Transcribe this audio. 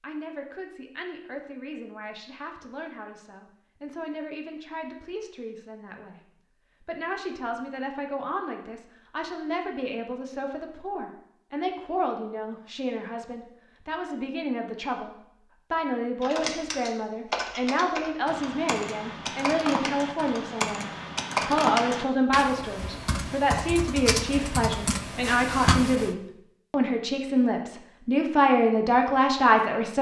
I never could see any earthly reason why I should have to learn how to sew, and so I never even tried to please Teresa in that way. But now she tells me that if I go on like this, I shall never be able to sew for the poor. And they quarreled, you know, she and her husband. That was the beginning of the trouble. Finally, the boy went to his grandmother, and now believe Elsie's married again, and living in California somewhere. Paula always told him Bible stories, for that seemed to be his chief pleasure, and I taught him to read. On her cheeks and lips, new fire in the dark-lashed eyes that were so